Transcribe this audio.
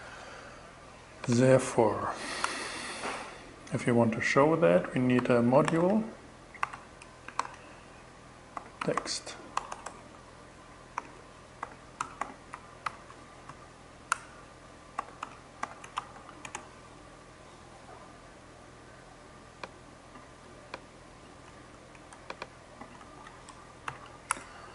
Therefore, if you want to show that, we need a module text.